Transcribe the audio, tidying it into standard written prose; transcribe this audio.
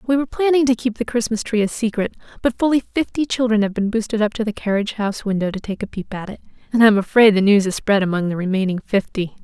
We were planning to keep the Christmas tree a secret, but fully 50 children have been boosted up to the carriage house window to take a peep at it, and I'm afraid the news is spread among the remaining 50.